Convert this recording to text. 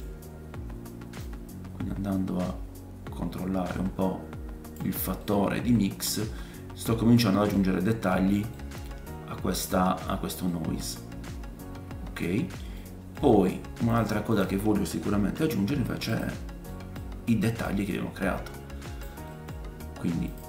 quindi andando a controllare un po' il fattore di mix, sto cominciando ad aggiungere dettagli a questo noise. Ok, poi un'altra cosa che voglio sicuramente aggiungere invece è i dettagli che abbiamo creato, quindi